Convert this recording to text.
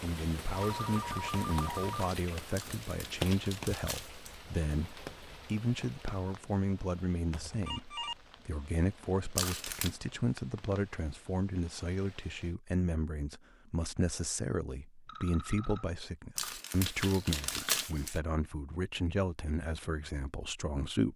and when the powers of nutrition in the whole body are affected by a change of the health, then, even should the power of forming blood remain the same, the organic force by which the constituents of the blood are transformed into cellular tissue and membranes must necessarily be enfeebled by sickness. This is true of man when fed on food rich in gelatin, as for example strong soup.